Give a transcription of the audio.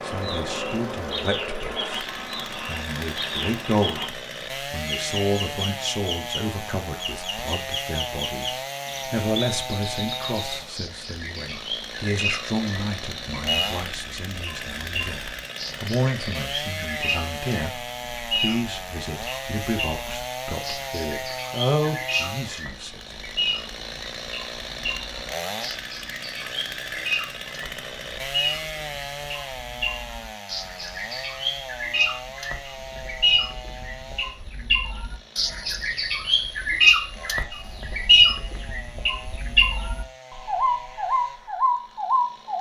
So they stood and wept both, and made great dole when they saw the bright swords overcovered with blood of their bodies. Nevertheless, by St. Cross, said Sir Gawain, he is a strong knight of mine of Rice's enemies now living. For more information and to volunteer, please visit LibriVox.org. Oh, Jesus.